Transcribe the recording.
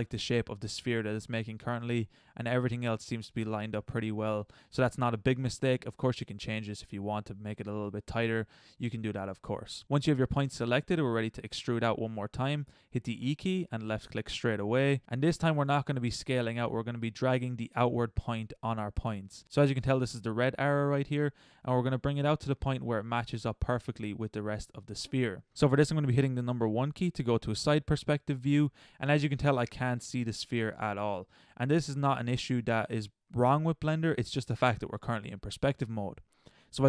like the shape of the sphere that it's making currently, and everything else seems to be lined up pretty well. So that's not a big mistake. Of course, you can change this if you want to make it a little bit tighter. You can do that, of course. Once you have your points selected, we're ready to extrude out one more time. Hit the E key and left click straight away. And this time we're not going to be scaling out. We're going to be dragging the outward point on our points. So as you can tell, this is the red arrow right here, and we're going to bring it out to the point where it matches up perfectly with the rest of the sphere. So for this, I'm going to be hitting the number 1 key to go to a side perspective view. And as you can tell, I can't see the sphere at all. And this is not an issue that is wrong with Blender. It's just the fact that we're currently in perspective mode. So